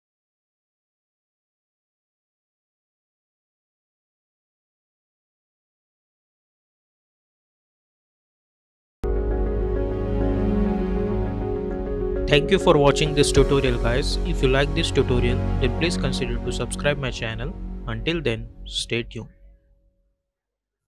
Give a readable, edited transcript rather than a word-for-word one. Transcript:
Thank you for watching this tutorial, guys. If you like this tutorial, then please consider to subscribe my channel. Until then, stay tuned.